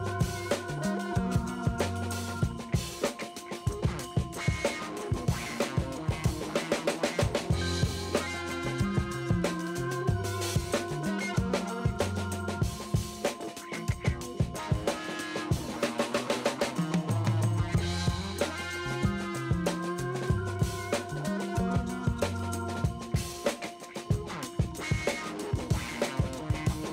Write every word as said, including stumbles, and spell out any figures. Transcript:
(no speech)